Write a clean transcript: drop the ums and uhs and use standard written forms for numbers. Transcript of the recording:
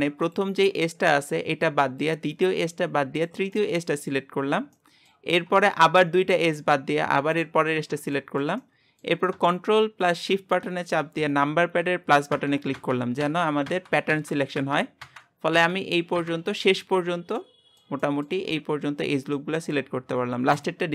প্রথম যে এসটা আছে এটা বাদ দিয়া, দ্বিতীয় এসটা বাদ দিয়া তৃতীয় এসটা সিলেক্ট করলাম, এরপরে আবার দুইটা এস বাদ দিয়া আবার এর পরের এসটা সিলেক্ট করলাম, এরপর Ctrl+Shift বাটনে চাপ দিয়ে নাম্বার প্যাডের প্লাস বাটনে ক্লিক করলাম যেন আমাদের প্যাটার্ন সিলেকশন হয়। ফলে আমি এই পর্যন্ত শেষ পর্যন্ত মোটামুটি এই পর্যন্ত এজ লুপগুলো সিলেক্ট করতে পারলাম। লাস্টেরটা